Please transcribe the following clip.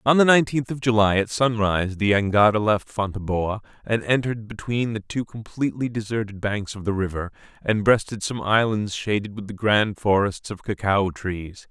On the 19th of July at sunrise, the jangada left Fonteboa and entered between the two completely deserted banks of the river and breasted some islands shaded with the grand forests of cacao trees.